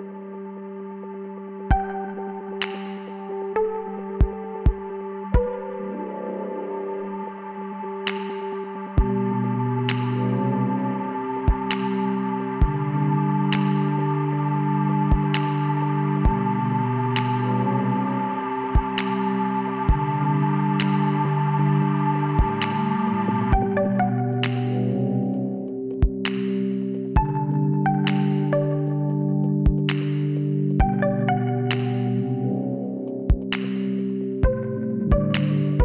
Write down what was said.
(no speech)